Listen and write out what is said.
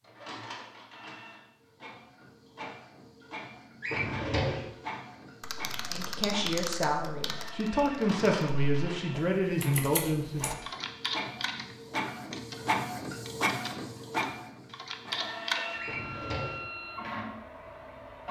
Cashier salary. She talked incessantly as if she dreaded his indulgences.